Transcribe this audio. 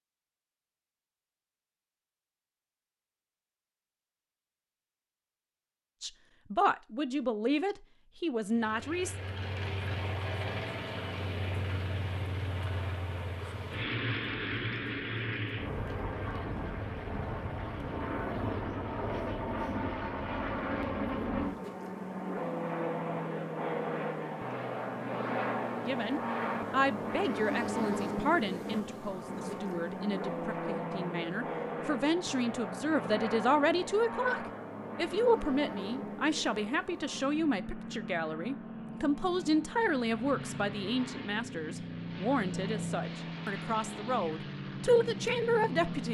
But would you believe it? He was not given. I beg your excellency's pardon, interposed the steward in a deprecating manner, for venturing to observe that it is already 2 o'clock. If you will permit me, I shall be happy to show you my picture gallery, composed entirely of works by the ancient masters, warranted as such, across the road, to the Chamber of Deputies.